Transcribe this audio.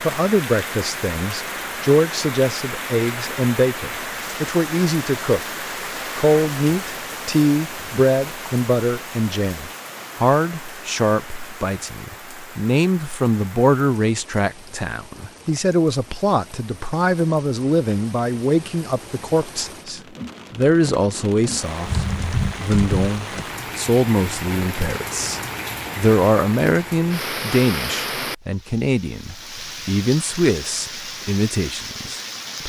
For other breakfast things, George suggested eggs and bacon, which were easy to cook. Cold meat, tea, bread, and butter and jam. Hard, sharp, biting. Named from the border racetrack town. He said it was a plot to deprive him of his living by waking up the corpses. There is also a soft, Vendôme, sold mostly in Paris. There are American, Danish, and Canadian, even Swiss, imitations.